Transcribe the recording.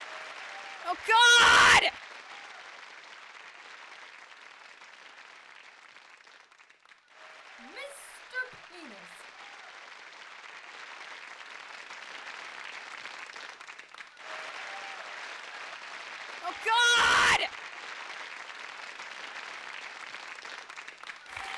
Oh, God! Mr. Penis. Oh, God!